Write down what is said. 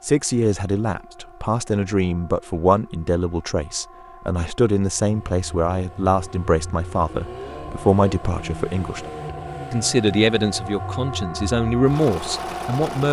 6 years had elapsed, passed in a dream but for one indelible trace, and I stood in the same place where I had last embraced my father before my departure for Ingolstadt. Consider the evidence of your conscience is only remorse, and what